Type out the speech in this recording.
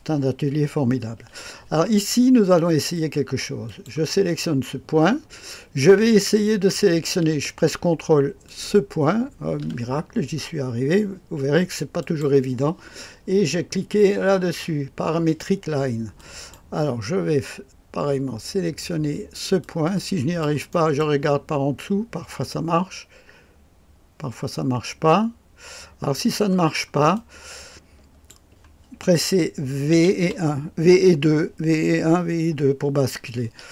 C'est un atelier formidable. Alors ici, nous allons essayer quelque chose. Je sélectionne ce point. Je vais essayer de sélectionner, je presse CTRL ce point. Oh, miracle, j'y suis arrivé. Vous verrez que ce n'est pas toujours évident. Et j'ai cliqué là-dessus, Parametric Line. Alors je vais pareillement sélectionner ce point. Si je n'y arrive pas, je regarde par en dessous. Parfois ça marche. Parfois ça ne marche pas. Alors si ça ne marche pas, pressez V et 1, V et 2, V et 1, V et 2 pour basculer.